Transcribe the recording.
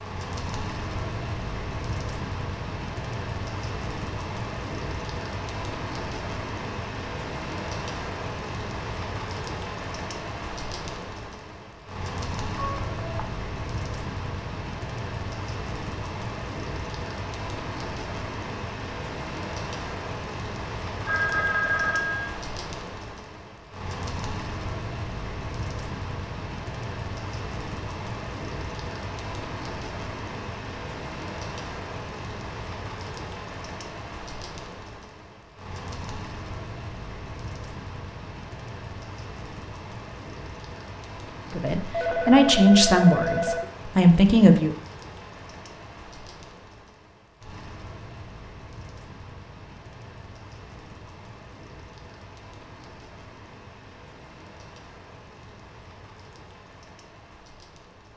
And I changed some words. I am thinking of you.